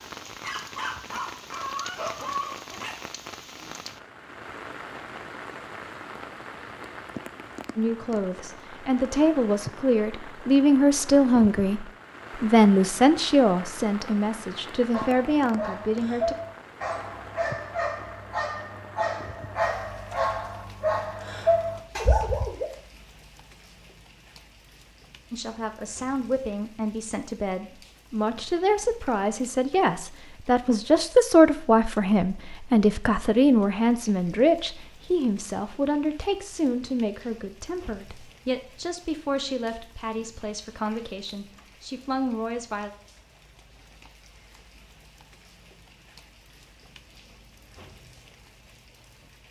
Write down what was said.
New clothes, and the table was cleared, leaving her still hungry. Then Lucentio sent a message to the fair Bianca, bidding her to... and shall have a sound whipping and be sent to bed. Much to their surprise, he said yes, that was just the sort of wife for him, and if Catherine were handsome and rich, he himself would undertake soon to make her good-tempered. Yet just before she left Patty's place for convocation, she flung Roy's violet.